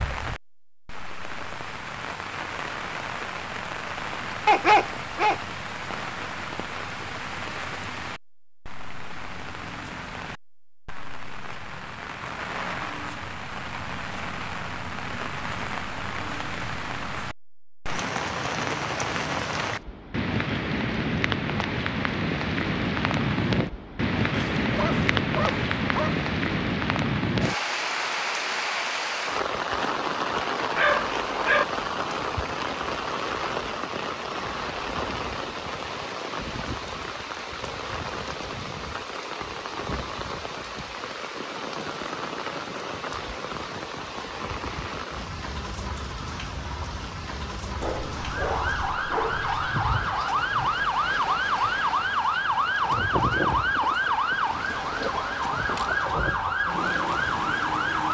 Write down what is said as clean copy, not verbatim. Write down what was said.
(no speech)